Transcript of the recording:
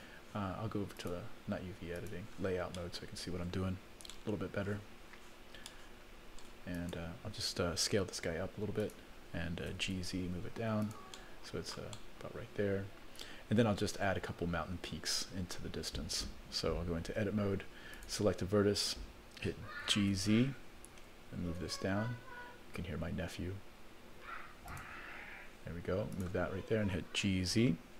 I'll go over to not UV editing, layout mode, so I can see what I'm doing a little bit better. And I'll just scale this guy up a little bit, and GZ, move it down so it's about right there. And then I'll just add a couple mountain peaks into the distance. So I'll go into edit mode, select a vertex, hit GZ, and move this down. You can hear my nephew. There we go, move that right there and hit GZ.